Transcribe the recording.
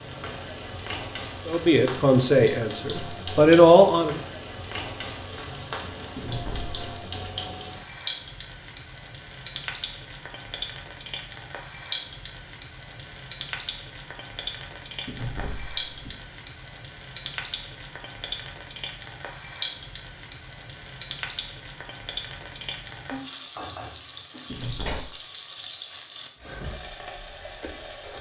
albeit Conseil answered. But in all honesty,